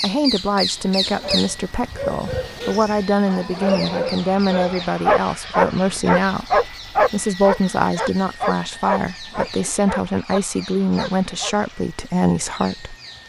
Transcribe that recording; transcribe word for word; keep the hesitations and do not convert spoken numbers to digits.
I hain't obliged to make up to Mister Peck, though, for what I done in the beginning by condemning everybody else without mercy now. Missus Bolton's eyes did not flash fire, but they sent out an icy gleam that went as sharply to Annie's heart.